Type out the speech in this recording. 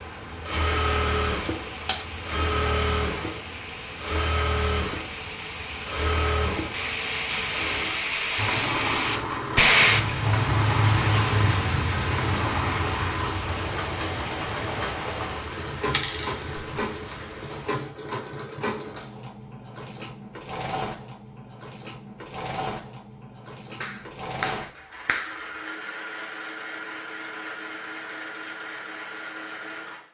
(no speech)